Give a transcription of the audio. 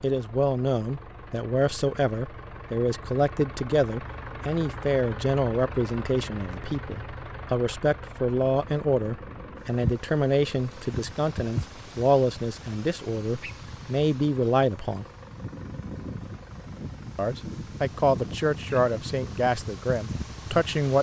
It is well known that wheresoever there is collected together any fair general representation of the people, a respect for law and order, and a determination to discountenance lawlessness and disorder, may be relied upon. I call the churchyard of St. Ghastly grim, touching what